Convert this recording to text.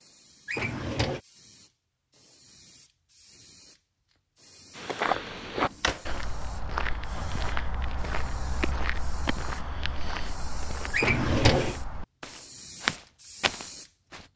(no speech)